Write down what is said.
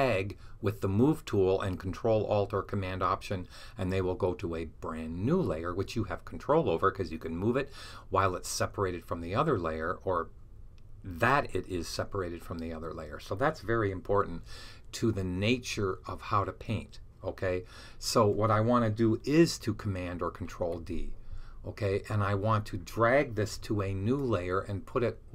tag with the Move tool and Control Alt or Command Option, and they will go to a brand new layer which you have control over because you can move it while it's separated from the other layer, or that it is separated from the other layer. So that's very important to the nature of how to paint. Okay, so what I want to do is to Command or Control D. Okay, and I want to drag this to a new layer and put it